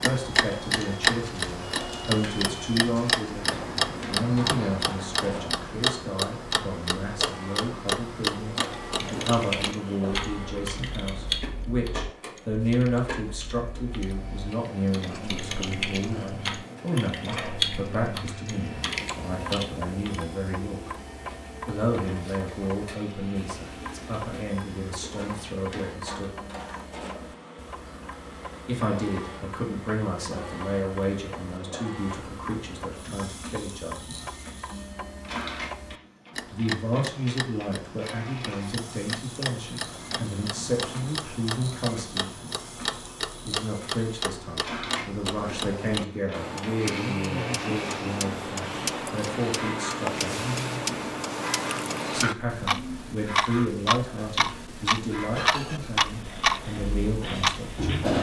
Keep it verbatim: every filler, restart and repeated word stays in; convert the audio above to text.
Most effectively and cheerfully, owing to its two large windows, one looking out on a stretch of clear sky from a mass of low cobbled buildings and the other on the wall of the adjacent house, which, though near enough to obstruct the view, was not near enough to exclude all light, or nothing, but breakfast to me, and I felt that I knew her very well. Below him lay a broad open mesa, its upper end within a stone's throw of where he stood. If I did, I couldn't bring myself to lay a wager on those two beautiful creatures that tried to kill each other. The advantages of light were added those of dainty furnishing and an exceptionally pleasing colour scheme. We did not flinch this time. With a rush they came together, reared in the air, short and their four feet struck out. Sir Packham, when free and light-hearted, was a delightful companion, and the meal passed off.